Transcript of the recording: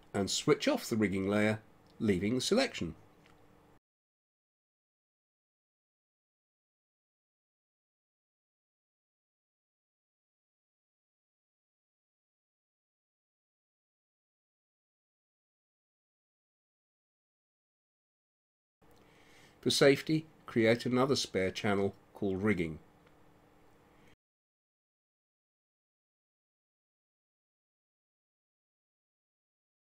and switch off the rigging layer, leaving the selection. For safety, create another spare channel called rigging.